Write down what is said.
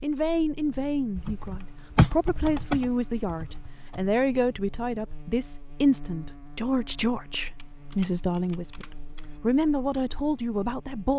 In vain, he cried. The proper place for you is the yard, and there you go to be tied up this instant. George, Mrs. Darling whispered. Remember what I told you about that boy.